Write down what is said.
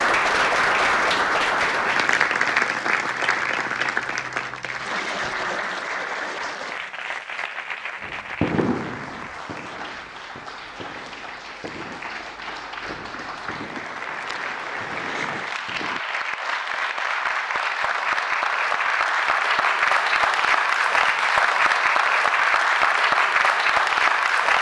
(no speech)